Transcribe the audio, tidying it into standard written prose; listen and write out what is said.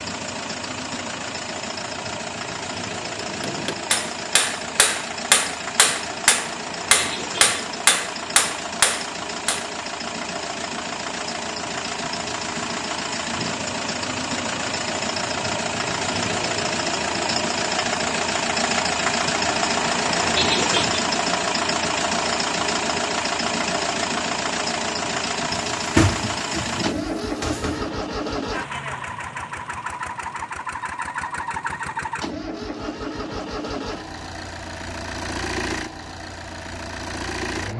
(no speech)